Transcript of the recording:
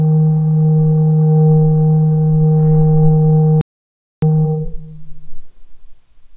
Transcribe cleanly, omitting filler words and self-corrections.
(no speech)